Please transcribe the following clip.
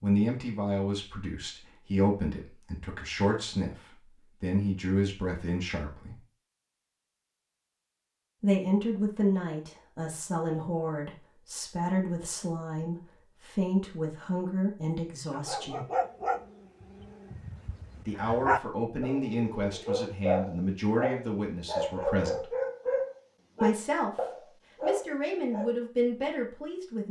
When the empty vial was produced, he opened it and took a short sniff. Then he drew his breath in sharply. They entered with the night, a sullen horde, spattered with slime, faint with hunger and exhaustion. The hour for opening the inquest was at hand, and the majority of the witnesses were present. Myself, Mr. Raymond would have been better pleased with